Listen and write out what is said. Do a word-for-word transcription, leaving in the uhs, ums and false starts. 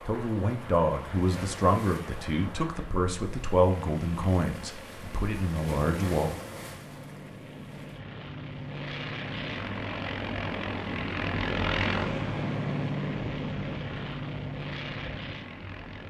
The little white dog, who was the stronger of the two, took the purse with the twelve golden coins and put it in a large wallet.